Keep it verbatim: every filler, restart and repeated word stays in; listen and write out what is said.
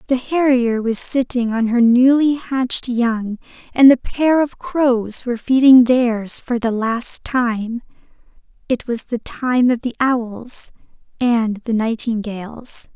The harrier was sitting on her newly hatched young, and the pair of crows were feeding theirs for the last time. It was the time of the owls and the nightingales.